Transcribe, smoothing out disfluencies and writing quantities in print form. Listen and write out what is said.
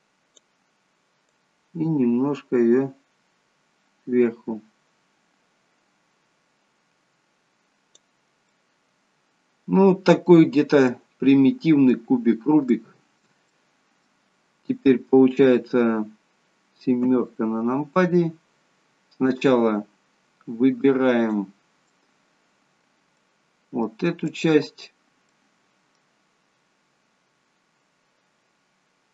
И немножко ее кверху. Ну, такой где-то примитивный кубик Рубик. Теперь получается семерка на нампаде. Сначала выбираем вот эту часть.